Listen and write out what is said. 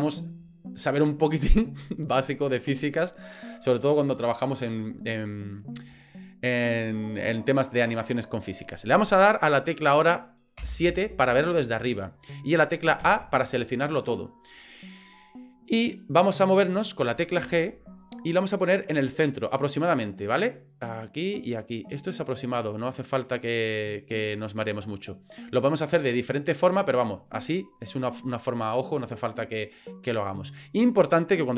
Vamos a saber un poquitín básico de físicas, sobre todo cuando trabajamos en temas de animaciones con físicas. Le vamos a dar a la tecla ahora 7 para verlo desde arriba y a la tecla A para seleccionarlo todo. Y vamos a movernos con la tecla G y lo vamos a poner en el centro, aproximadamente, ¿vale? Aquí y aquí. Esto es aproximado, no hace falta que nos mareemos mucho. Lo podemos hacer de diferente forma, pero vamos, así es una forma a ojo, no hace falta que lo hagamos. Importante que cuando